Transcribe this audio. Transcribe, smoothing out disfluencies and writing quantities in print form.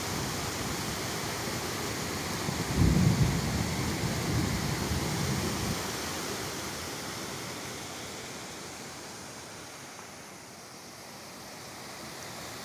(no speech)